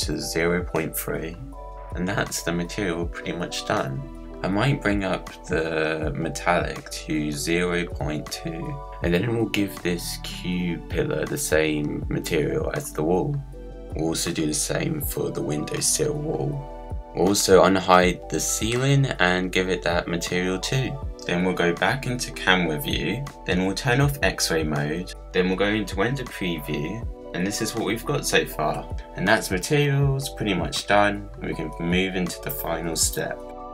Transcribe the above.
to 0.3, and that's the material pretty much done. I might bring up the metallic to 0.2, and then we'll give this cube pillar the same material as the wall. We'll also do the same for the windowsill wall. We'll also unhide the ceiling and give it that material too. Then we'll go back into camera view, then we'll turn off X-ray mode, then we'll go into render preview, and this is what we've got so far. And that's materials pretty much done. We can move into the final step.